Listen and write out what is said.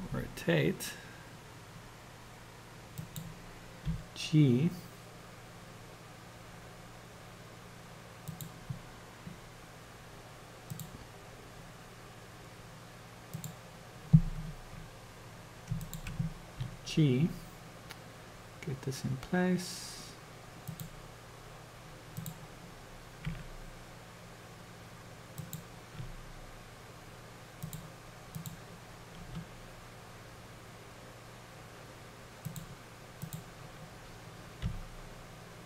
rotate G G, get this in place.